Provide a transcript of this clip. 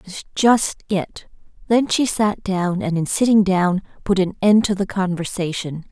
was just it. Then she sat down and in sitting down put an end to the conversation.